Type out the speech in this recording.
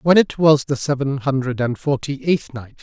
When it was the 748th night,